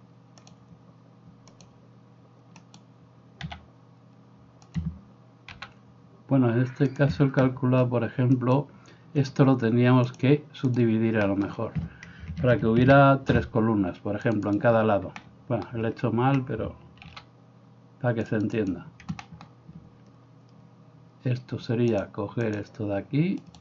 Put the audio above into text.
Bueno, en este caso el calculador, por ejemplo, esto lo tendríamos que subdividir a lo mejor, para que hubiera 3 columnas, por ejemplo, en cada lado. Bueno, lo he hecho mal, pero para que se entienda. Esto sería coger esto de aquí